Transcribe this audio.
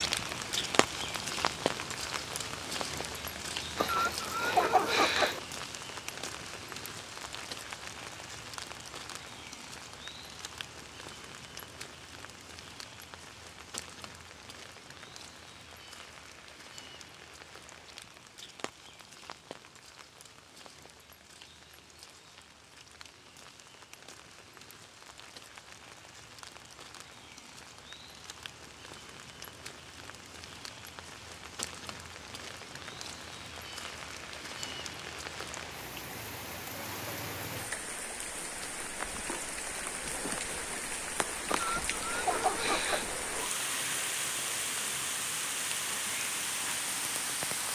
(no speech)